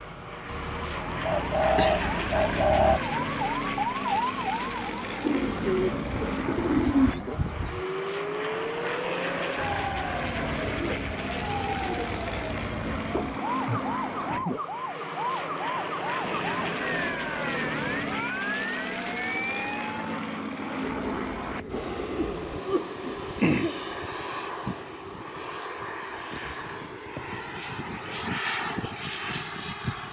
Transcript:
(no speech)